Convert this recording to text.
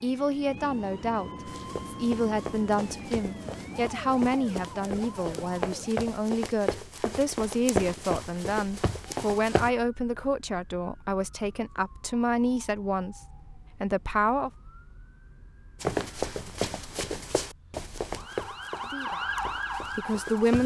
Evil he had done, no doubt. Evil had been done to him. Yet how many have done evil while receiving only good? But this was easier thought than done. For when I opened the courtyard door, I was taken up to my knees at once. And the power of because the women